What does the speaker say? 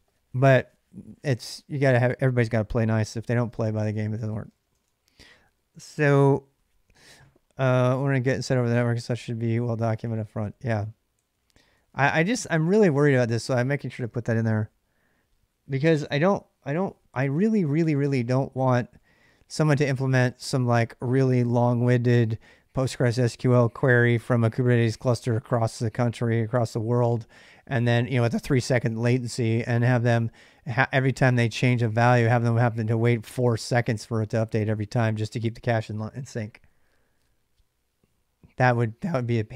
But everybody's got to play nice. If they don't play by the game, it doesn't work. So we're going to get set over the network, so that should be well documented up front. Yeah. I'm really worried about this, so I'm making sure to put that in there, because I really, really, really don't want someone to implement some like really long-winded Postgres SQL query from a Kubernetes cluster across the country, across the world, and then, with a 3-second latency, and have them, every time they change a value, have them having to wait 4 seconds for it to update every time just to keep the cache in sync. That would be a